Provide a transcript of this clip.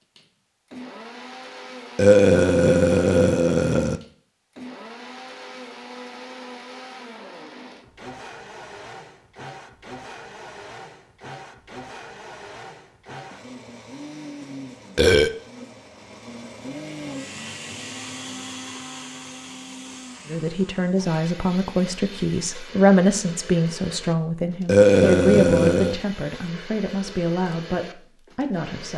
That he turned his eyes upon the cloister keys, the reminiscence being so strong within him. The agreeable had been tempered. I'm afraid it must be allowed, but I'd not have said